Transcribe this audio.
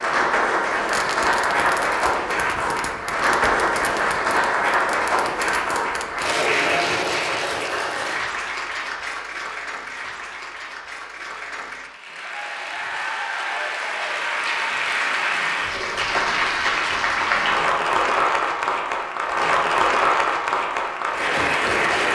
(no speech)